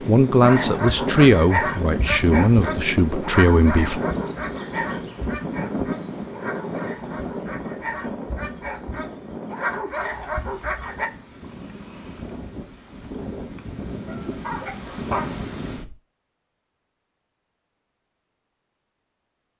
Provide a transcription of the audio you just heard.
One glance at this trio, writes Schumann of the Schubert Trio in B flat,